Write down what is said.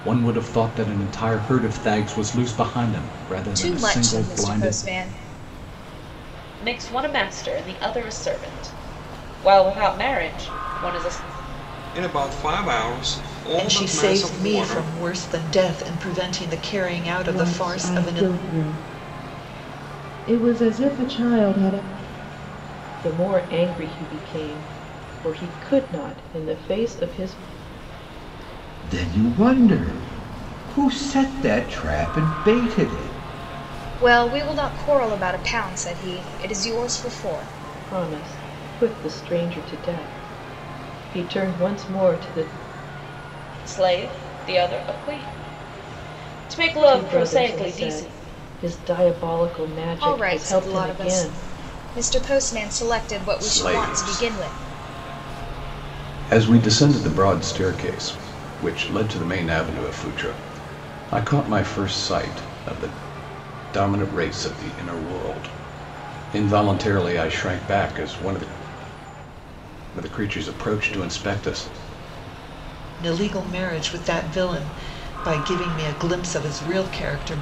One would have thought that an entire herd of thags was loose behind them, rather than a single blinded... Postman. Makes one a master and the other a servant. While without marriage, one is a... In about 5 hours, all and she saved me from worse than death in preventing the carrying out of the farce of an... It was as if a child had a... The more angry he became, for he could not, in the face of his... Then you wonder, who set that trap and baited it? Well, we will not quarrel about £1, said he. It is yours for 4. Promise, put the stranger to death. He turned once more to the slave, the other a queen. To make love prosaically decent. His diabolical magic has helped him again. Mr. Postman selected what we should want to begin with. As we descended the broad staircase, which led to the main avenue of Phutra, I caught my first sight of the dominant race of the inner world. Involuntarily, I shrank back as one of the creatures approached to inspect us. An illegal marriage with that villain, by giving me a glimpse of his real character,